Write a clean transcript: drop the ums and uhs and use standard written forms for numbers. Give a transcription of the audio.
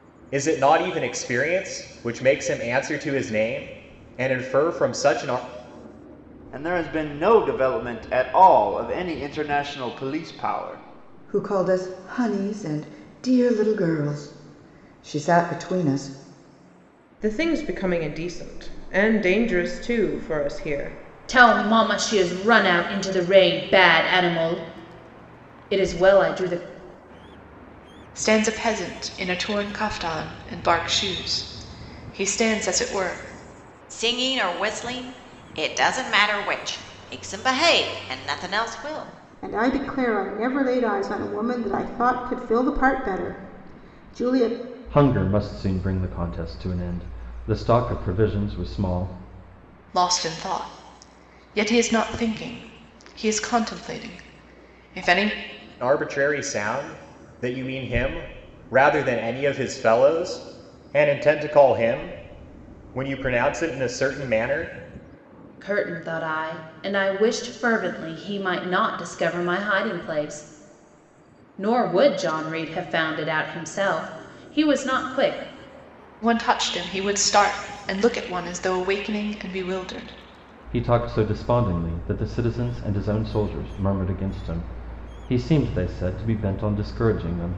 Is it not even experience which makes him answer to his name, and infer from such an And there has been no development at all of any international police power. Who called us honeys and dear little girls. She sat between us. The thing's becoming indecent, and dangerous too for us here. Tell Mama she has run out into the rain, bad animal. It is well I drew the... Stands a peasant in a torn kaftan and bark shoes. He stands as it were. Singing or whistling, it doesn't matter which. Makes them behave, and nothing else will. And I declare I never laid eyes on a woman that I thought could fill the part better. Juliet... Hunger must soon bring the contest to an end. The stock of provisions was small. Lost in thought. Yet he is not thinking. He is contemplating. If any... Arbitrary sound? That you mean him, rather than any of his fellows, and intend to call him, when you pronounce it in a certain manner? Curtain, thought I, and I wished fervently he might not discover my hiding place. Nor would John Reed have found it out himself. He was not quick. One touched him, he would start, and look at one as though awakening and bewildered. He talked so despondingly that the citizens and his own soldiers murmured against him. He seemed, they said, to be bent on discouraging them.